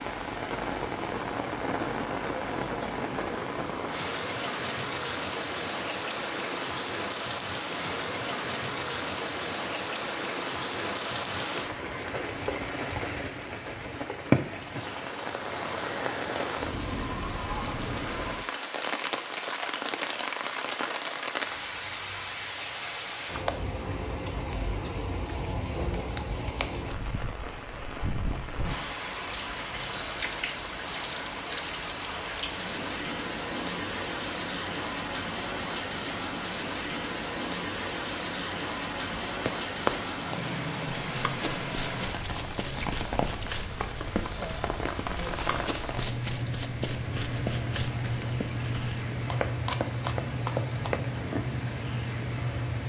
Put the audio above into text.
(no speech)